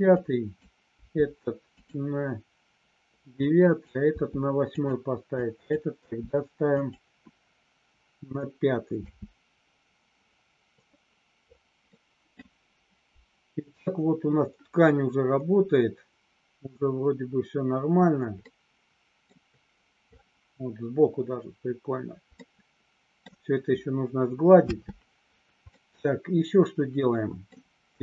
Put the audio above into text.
5 этот на 9, а этот на 8 поставить. Этот тогда ставим на 5. Итак, вот у нас ткань уже работает. Уже вроде бы все нормально. Вот сбоку даже прикольно. Все это еще нужно сгладить. Так, еще что делаем?